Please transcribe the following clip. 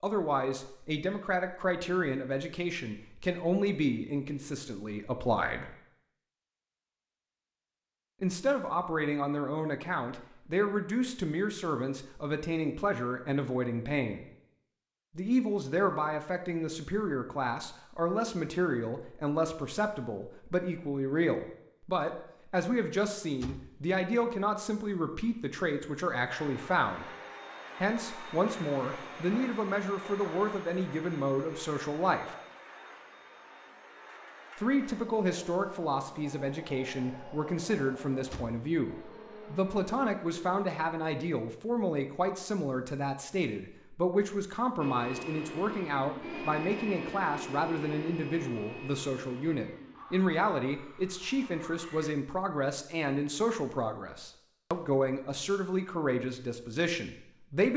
Otherwise, a democratic criterion of education can only be inconsistently applied. Instead of operating on their own account, they are reduced to mere servants of attaining pleasure and avoiding pain. The evils thereby affecting the superior class are less material and less perceptible, but equally real. But, as we have just seen, the ideal cannot simply repeat the traits which are actually found. Hence, once more, the need of a measure for the worth of any given mode of social life. 3 typical historic philosophies of education were considered from this point of view. The Platonic was found to have an ideal formally quite similar to that stated, but which was compromised in its working out by making a class rather than an individual the social unit. In reality, its chief interest was in progress and in social progress, outgoing, assertively courageous disposition. They